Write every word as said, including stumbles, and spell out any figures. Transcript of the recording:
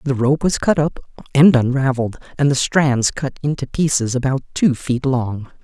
The rope was cut up and unraveled, and the strands cut into pieces about two feet long.